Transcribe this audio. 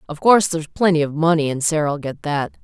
Of course, there's plenty of money, and Sarah'll get that.